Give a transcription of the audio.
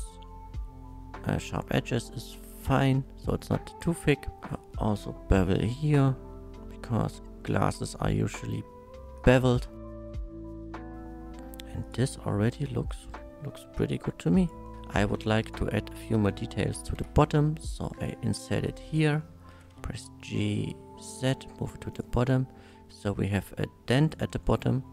Sharp edges is fine, so it's not too thick. Also bevel here, because glasses are usually beveled. And this already looks pretty good to me. I would like to add a few more details to the bottom, so I insert it here, press GZ, move it to the bottom, so we have a dent at the bottom.